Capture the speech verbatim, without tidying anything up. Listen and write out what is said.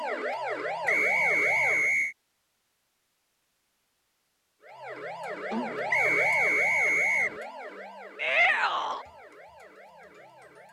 (no speech)